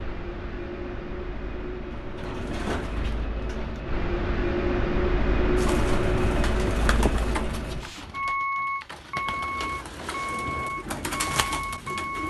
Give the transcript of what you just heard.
(no speech)